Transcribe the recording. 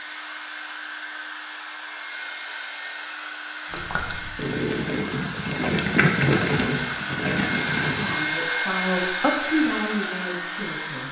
Alright, so I've up and down my childhood,